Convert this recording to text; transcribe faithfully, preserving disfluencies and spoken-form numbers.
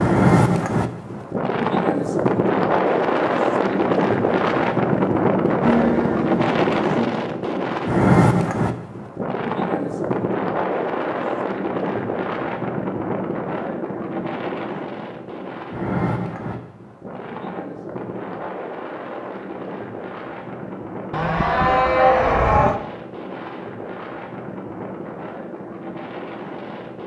(no speech)